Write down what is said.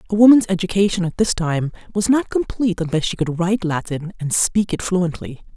A woman's education at this time was not complete unless she could write Latin and speak it fluently.